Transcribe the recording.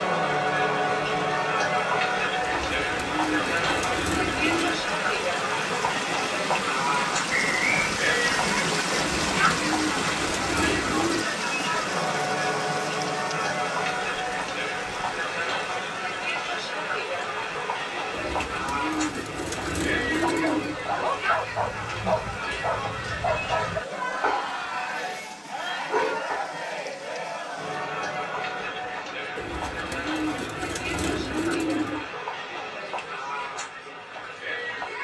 (no speech)